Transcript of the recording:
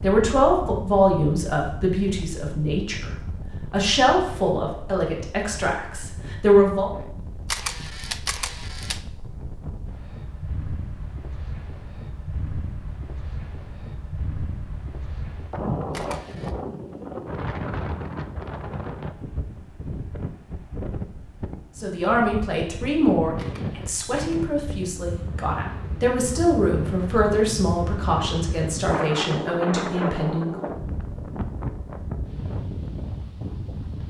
There were 12 volumes of The Beauties of Nature, a shelf full of elegant extracts. There were So the army played 3 more and, sweating profusely, got out. There was still room for further small precautions against starvation owing to the impending cold.